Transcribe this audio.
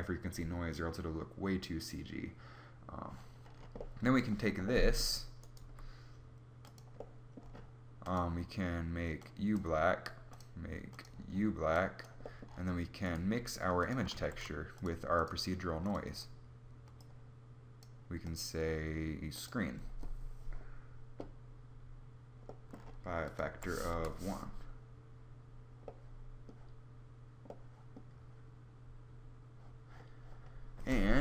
frequency noise, or else it'll look way too CG. Then we can take this, we can make U black, and then we can mix our image texture with our procedural noise. We can say screen by a factor of 1. And